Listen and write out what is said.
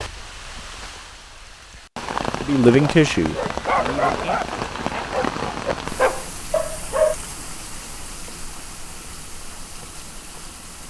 Be living tissue.